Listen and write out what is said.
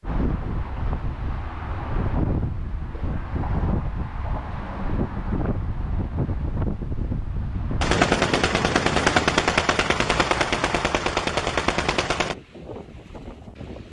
(no speech)